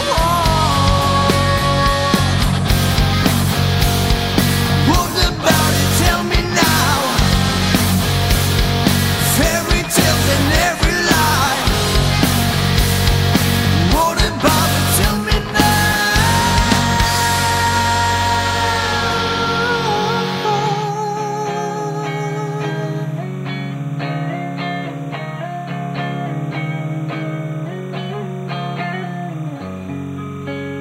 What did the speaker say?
(no speech)